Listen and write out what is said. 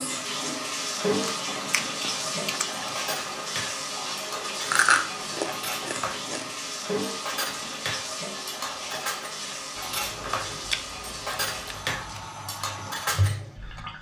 (no speech)